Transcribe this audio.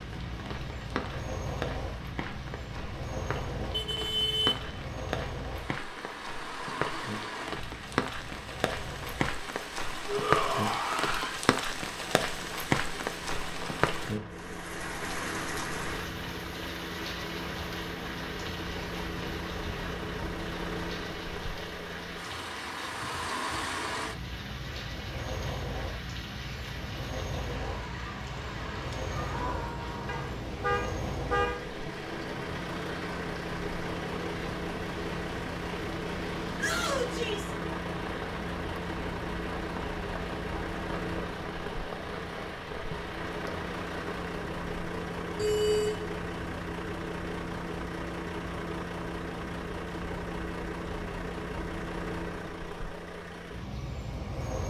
(no speech)